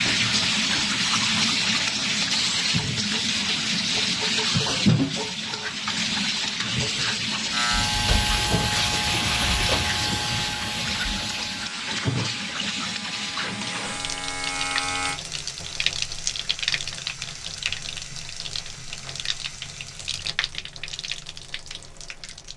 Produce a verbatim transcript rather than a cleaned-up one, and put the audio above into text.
(no speech)